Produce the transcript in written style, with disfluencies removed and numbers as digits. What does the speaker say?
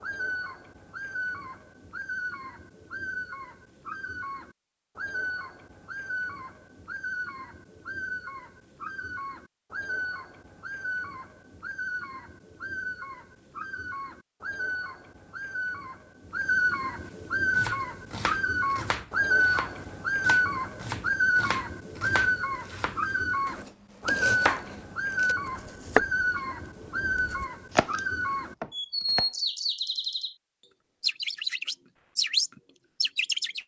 (no speech)